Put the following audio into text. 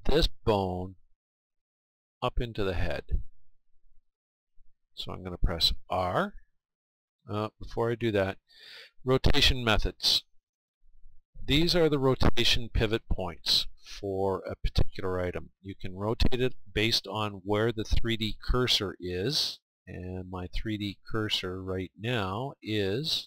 this bone up into the head. So I'm going to press R. Before I do that, rotation methods. These are the rotation pivot points for a particular item. You can rotate it based on where the 3D cursor is, and my 3D cursor right now is